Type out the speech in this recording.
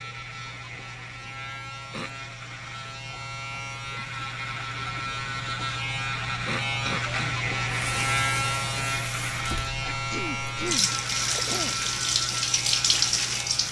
(no speech)